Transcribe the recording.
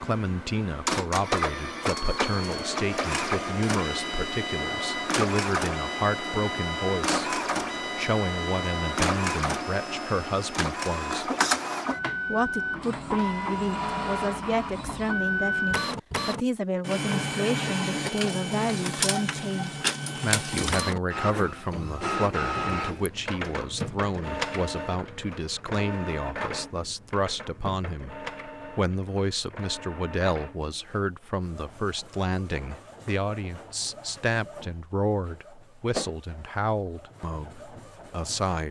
Clementina corroborated the paternal statement with numerous particulars, delivered in a heartbroken voice, showing what an abandoned wretch her husband was. What it would bring relief was as yet extremely indefinite, but Isabel was in a situation that gave a value to any change. Matthew, having recovered from the flutter into which he was thrown, was about to disclaim the office thus thrust upon him, when the voice of Mr. Waddell was heard from the first landing. The audience stamped and roared, whistled and howled. Aside.